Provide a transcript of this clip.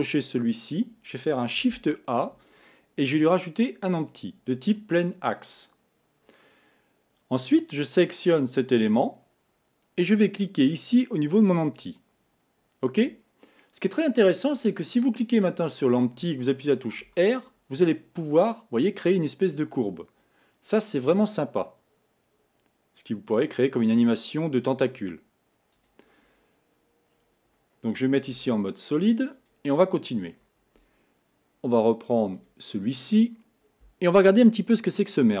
celui-ci, je vais faire un Shift A et je vais lui rajouter un empty de type Plane Axe. Ensuite, je sélectionne cet élément et je vais cliquer ici au niveau de mon empty. OK? Ce qui est très intéressant, c'est que si vous cliquez maintenant sur l'empty et que vous appuyez la touche R, vous allez pouvoir, vous voyez, créer une espèce de courbe. Ça, c'est vraiment sympa. Ce qui vous pourrait créer comme une animation de tentacule. Donc je vais mettre ici en mode solide et on va continuer. On va reprendre celui-ci et on va regarder un petit peu ce que c'est que ce merge.